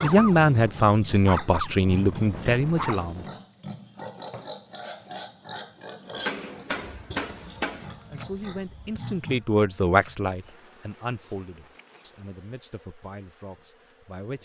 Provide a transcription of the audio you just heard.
A young man had found Signor Pastrini looking very much alarmed, and so he went instantly towards the wax light and unfolded it. Amid the midst of a pile of rocks by which